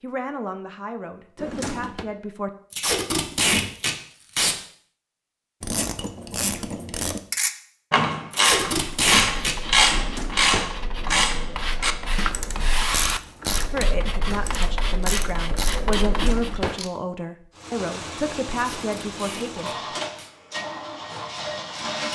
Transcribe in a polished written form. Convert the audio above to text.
He ran along the high road, took the path he had before. For it had not touched the muddy ground, was an irreproachable odor. The road took the path he had before taken.